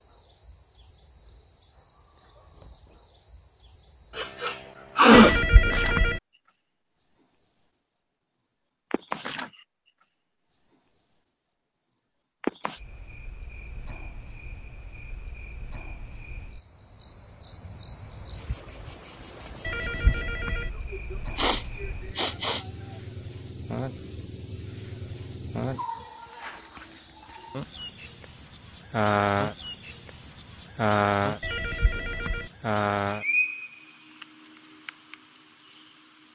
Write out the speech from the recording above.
What? What? Uh, uh, uh.